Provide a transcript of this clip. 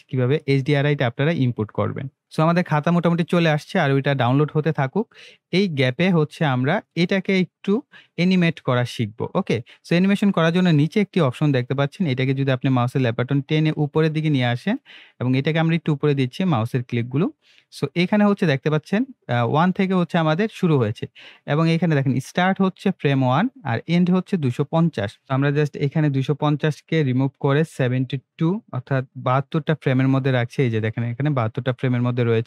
কিভাবে HDRI-টা আপনারা ইনপুট করবেন। সো আমাদের খাতা মোটামুটি চলে আসছে আর ওইটা ডাউনলোড হতে থাকুক। এই গ্যাপে হচ্ছে আমরা এটাকে একটু অ্যানিমেট করা শিখব। ওকে, সো অ্যানিমেশন করার জন্য নিচে একটি অপশন দেখতে পাচ্ছেন। এটাকে যদি আপনি মাউসের লেফট বাটন টেনে উপরের দিকে নিয়ে আসেন এবং এটাকে আমরা একটু উপরে দিচ্ছি মাউসের ক্লিকগুলো। সো এখানে হচ্ছে দেখতে পাচ্ছেন 1 থেকে হচ্ছে আমাদের শুরু হয়েছে এবং এখানে দেখেন স্টার্ট হচ্ছে ফ্রেম 1 আর এন্ড হচ্ছে 250। আমরা জাস্ট এখানে 250-কে রিমুভ করে 72 অর্থাৎ 72টা ফ্রেমের মধ্যে রাখছি। এই যে দেখেন এখানে 72টা ফ্রেমের মধ্যে রয়েছে।